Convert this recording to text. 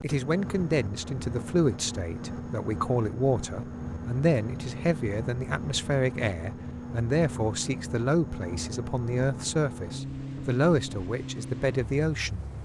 It is when condensed into the fluid state that we call it water, and then it is heavier than the atmospheric air and therefore seeks the low places upon the Earth's surface, the lowest of which is the bed of the ocean.